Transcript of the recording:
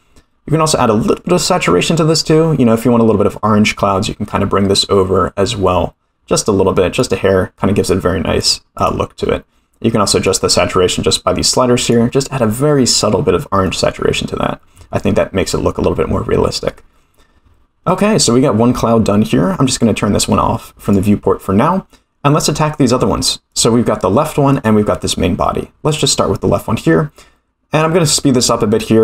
You can also add a little bit of saturation to this too. You know, if you want a little bit of orange clouds, you can kind of bring this over as well. Just a little bit, just a hair, kind of gives it a very nice look to it. You can also adjust the saturation just by these sliders here. Just add a very subtle bit of orange saturation to that. I think that makes it look a little bit more realistic. Okay, so we got one cloud done here. I'm just going to turn this one off from the viewport for now. And let's attack these other ones. So we've got the left one and we've got this main body. Let's just start with the left one here. And I'm going to speed this up a bit here.